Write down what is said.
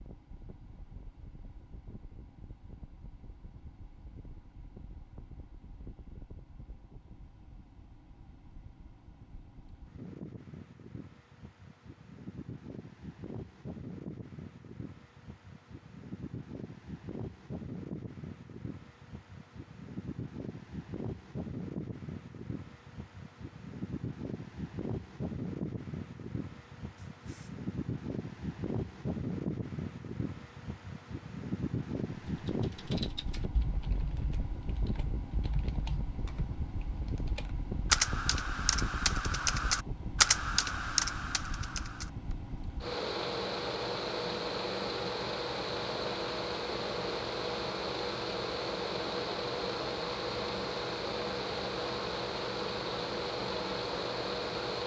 (no speech)